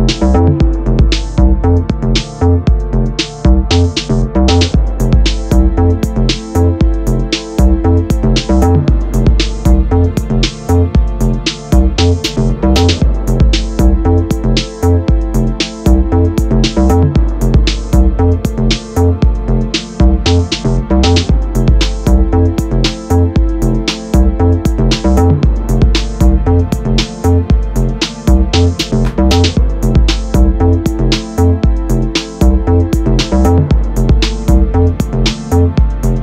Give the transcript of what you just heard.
(no speech)